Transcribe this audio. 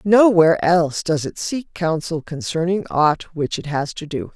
Nowhere else does it seek counsel concerning aught which it has to do.